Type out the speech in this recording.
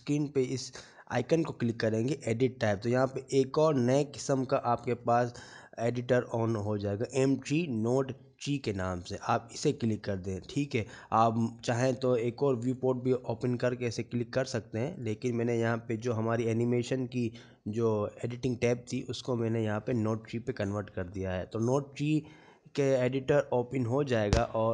Screen पे इस icon को क्लिक करेंगे एडिट टाइप, तो यहाँ पे एक और नए किस्म का आपके पास एडिटर ऑन हो जाएगा MG Node G के नाम से। आप इसे क्लिक कर दें, ठीक है। आप चाहें तो एक और व्यू पोर्ट भी ओपन करके इसे क्लिक कर सकते हैं, लेकिन मैंने यहाँ पे जो हमारी एनिमेशन की जो एडिटिंग टैब थी उसको मैंने यहाँ पे Node G पे कन्वर्ट कर दिया है। तो Node G के एडिटर ओपन हो जाएगा और